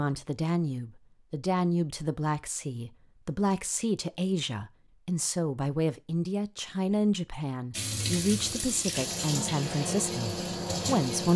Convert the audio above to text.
on to the Danube to the Black Sea to Asia, and so by way of India, China, and Japan, you reach the Pacific and San Francisco, whence one